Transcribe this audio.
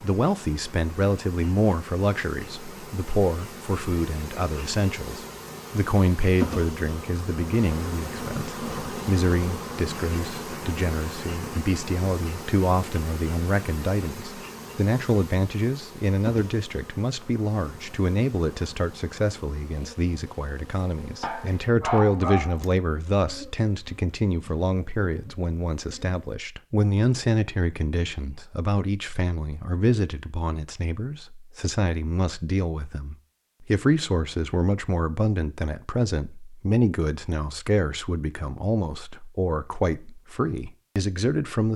The wealthy spend relatively more for luxuries, the poor for food and other essentials. The coin paid for the drink is the beginning of the expense. Misery, disgrace, degeneracy, and bestiality too often are the unreckoned items. The natural advantages in another district must be large to enable it to start successfully against these acquired economies, and territorial division of labor thus tends to continue for long periods when once established. When the unsanitary conditions about each family are visited upon its neighbors, society must deal with them. If resources were much more abundant than at present, many goods now scarce would become almost or quite free. Is exerted from the